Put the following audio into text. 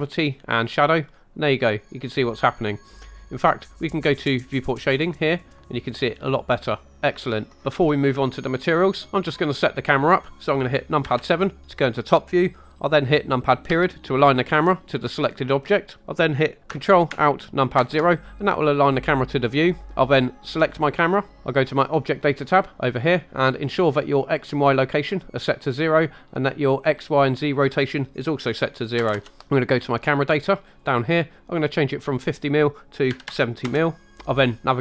and shadow. And there you go. You can see what's happening. In fact, we can go to viewport shading here, and you can see it a lot better. Excellent. Before we move on to the materials, I'm just going to set the camera up. So I'm going to hit numpad 7 to go into top view. I'll then hit numpad period to align the camera to the selected object. I'll then hit Control Alt numpad 0, and that will align the camera to the view. I'll then select my camera. I'll go to my object data tab over here and ensure that your X and Y location are set to 0 and that your X, Y and Z rotation is also set to 0. I'm going to go to my camera data down here. I'm going to change it from 50mm to 70mm. I'll then navigate